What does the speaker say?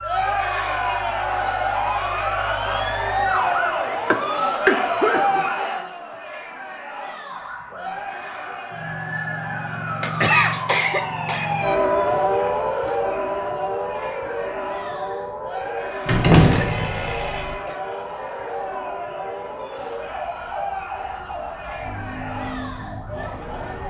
(no speech)